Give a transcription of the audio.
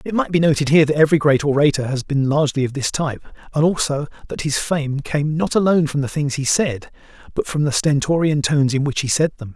It might be noted here that every great orator has been largely of this type, and also that his fame came not alone from the things he said, but from the stentorian tones in which he said them.